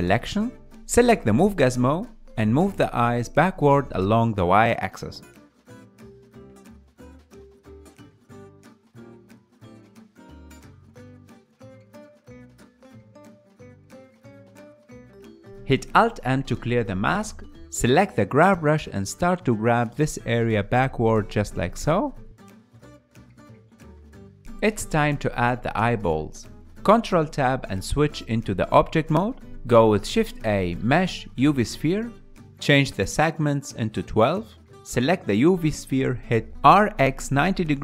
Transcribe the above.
selection, select the Move Gizmo and move the eyes backward along the Y-axis. Hit Alt-N to clear the mask, select the grab brush and start to grab this area backward just like so. It's time to add the eyeballs. Ctrl-Tab and switch into the object mode. Go with Shift-A, Mesh, UV Sphere. Change the segments into 12. Select the UV sphere, hit RX 90 degrees.